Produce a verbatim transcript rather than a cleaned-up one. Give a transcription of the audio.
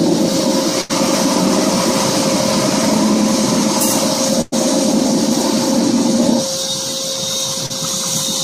(no speech)